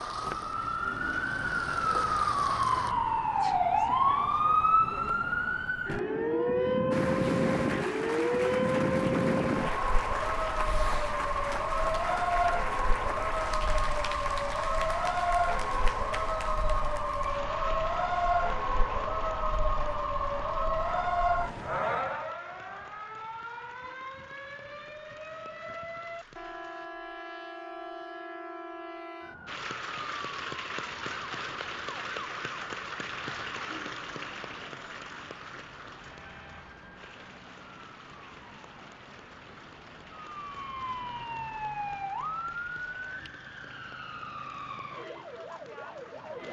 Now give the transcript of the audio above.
(no speech)